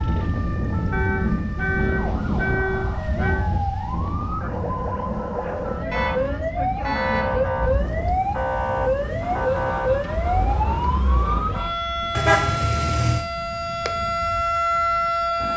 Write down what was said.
(no speech)